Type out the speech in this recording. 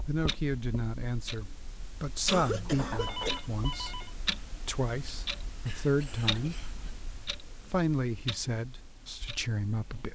Pinocchio did not answer, but sighed deeply once, twice, a third time. Finally he said, just to cheer him up a bit,